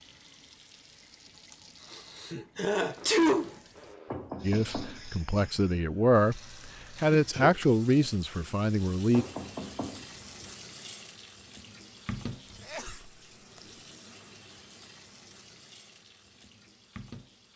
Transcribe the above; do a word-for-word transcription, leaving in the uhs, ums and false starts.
Two. If complexity at work had its actual reasons for finding relief